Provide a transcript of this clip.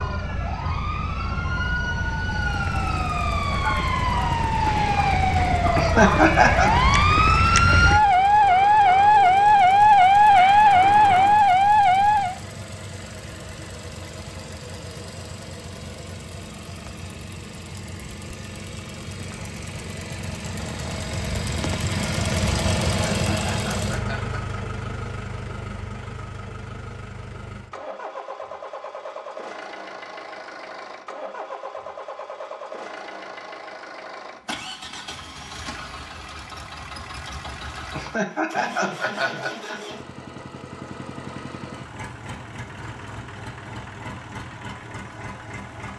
(no speech)